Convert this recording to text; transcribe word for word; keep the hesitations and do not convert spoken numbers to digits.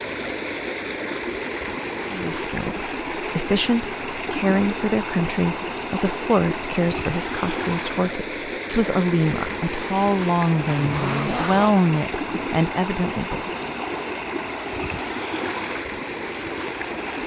skilled, efficient, caring for their country as a florist cares for his costliest orchids. This was Alima, a tall, long-limbed lass, well-knit and evidently busy.